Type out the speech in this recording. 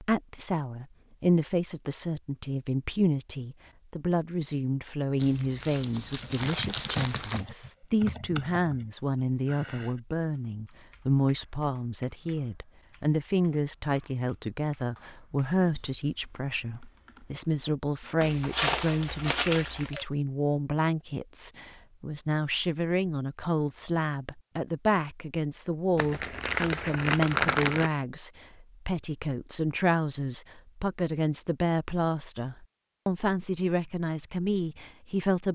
At this hour, in the face of the certainty of impunity, the blood resumed flowing in his veins with delicious gentleness. These two hands, one in the other, were burning, the moist palms adhered, and the fingers, tightly held together, were hurt at each pressure. This miserable frame, which had grown to maturity between warm blankets, was now shivering on a cold slab. At the back, against the wall, hung some lamentable rags, petticoats and trousers, puckered against the bare plaster. On fancied he recognised Camille, he felt a